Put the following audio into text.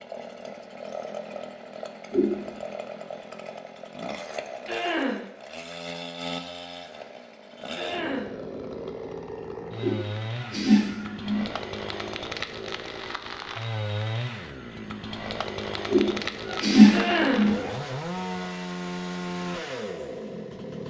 (no speech)